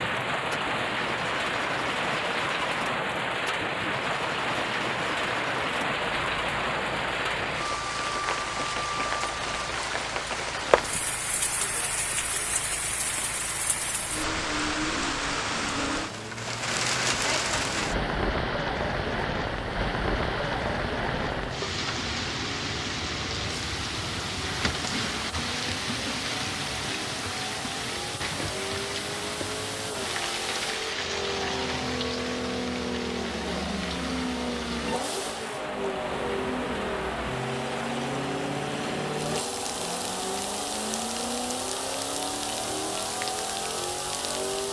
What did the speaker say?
(no speech)